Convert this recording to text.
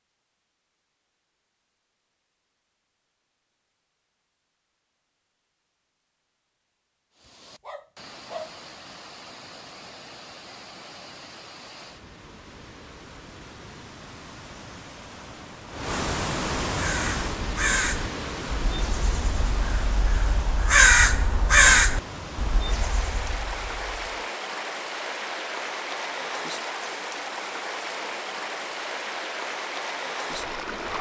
(no speech)